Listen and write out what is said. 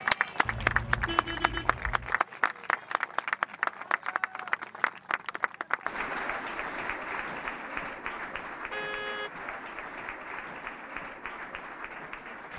(no speech)